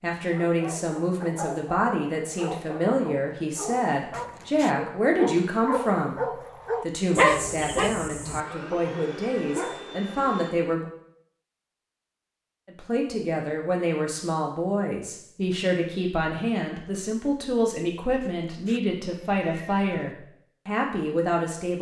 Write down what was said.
After noting some movements of the body that seemed familiar, he said, "Jack, where did you come from?" The two men sat down and talked of boyhood days and found that they had played together when they were small boys. Be sure to keep on hand the simple tools and equipment needed to fight a fire. Happy without a stable